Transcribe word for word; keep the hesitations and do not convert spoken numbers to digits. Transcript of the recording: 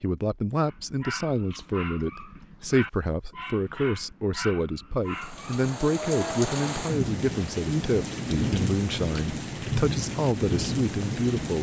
He would lap and lapse into silence for a minute, save perhaps for a curse or so at his pipe, and then break out with an entirely different set of tips in moonshine that touches all that is sweet and beautiful